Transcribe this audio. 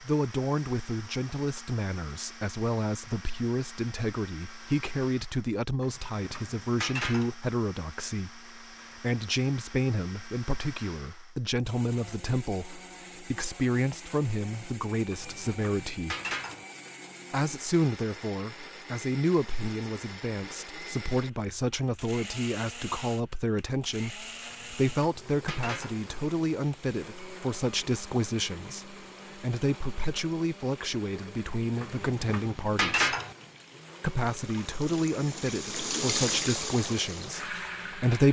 Though adorned with the gentlest manners, as well as the purest integrity, he carried to the utmost height his aversion to heterodoxy. And James Bainham, in particular, a gentleman of the Temple, experienced from him the greatest severity. As soon, therefore, as a new opinion was advanced, supported by such an authority as to call up their attention, they felt their capacity totally unfitted for such disquisitions, and they perpetually fluctuated between the contending parties. Capacity totally unfitted for such disquisitions, and they